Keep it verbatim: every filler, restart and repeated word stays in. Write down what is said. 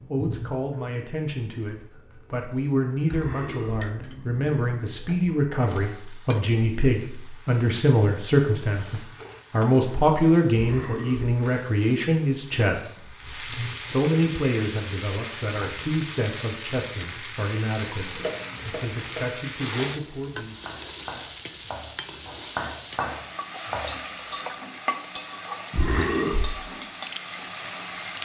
Oates called my attention to it, but we were neither much alarmed, remembering the speedy recovery of Jimmy Pigg under similar circumstances. Our most popular game for evening recreation is chess. So many players have developed that our two sets of chessmen are inadequate. It is expected to rid the poor beast.